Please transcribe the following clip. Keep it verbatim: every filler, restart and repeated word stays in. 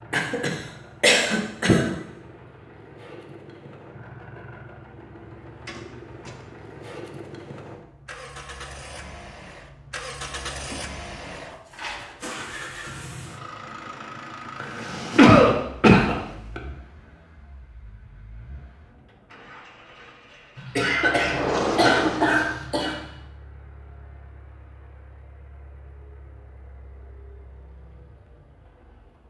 (no speech)